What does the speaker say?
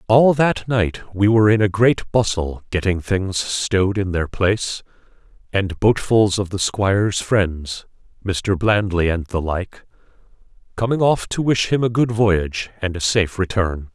All that night we were in a great bustle, getting things stowed in their place, and boatfuls of the squire's friends, Mr. Blandly and the like, coming off to wish him a good voyage and a safe return.